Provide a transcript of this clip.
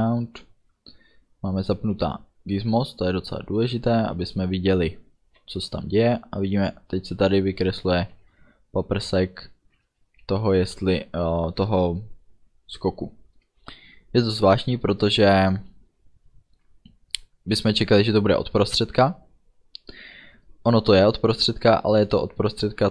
Máme zapnutá gizmos, to je docela důležité, aby jsme viděli, co se tam děje. A vidíme, teď se tady vykresluje paprsek toho, toho skoku. Je to zvláštní, protože bychom čekali, že to bude od prostředka. Ono to je od prostředka, ale je to od prostředka